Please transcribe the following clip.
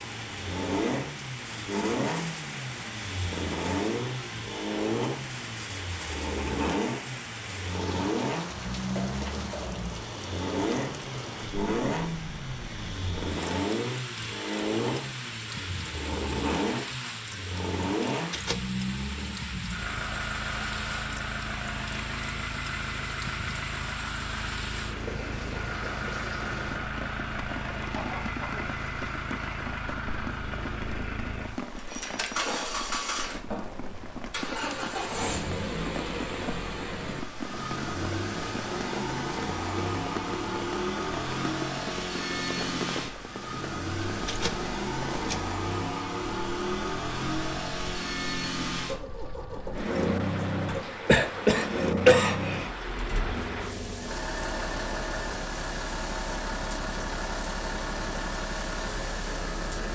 (no speech)